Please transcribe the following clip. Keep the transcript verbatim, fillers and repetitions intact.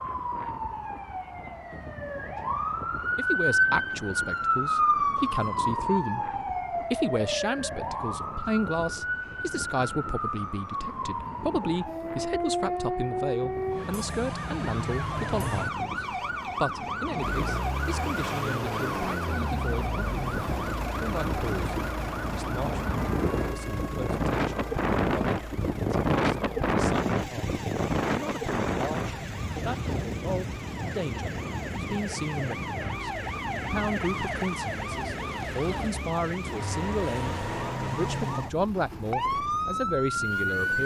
If he wears actual spectacles, he cannot see through them. If he wears sham spectacles or plain glass, his disguise will probably be detected. Probably his head was wrapped up in the veil, and the skirt and mantle put on afterwards. But, in any case, this condition will be absolutely devoid of the right cause. Just march from the single close attention. Danger is being seen and recognised. A pound group of coincidences, all conspiring to a single end, which John Blackmore has a very singular appearance.